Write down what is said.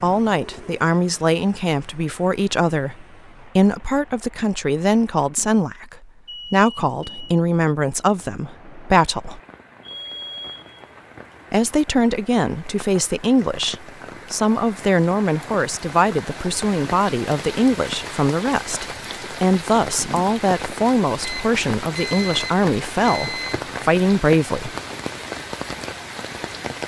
All night the armies lay encamped before each other in a part of the country then called Senlac, now called, in remembrance of them, Battle. As they turned again to face the English, some of their Norman horse divided the pursuing body of the English from the rest, and thus all that foremost portion of the English army fell, fighting bravely.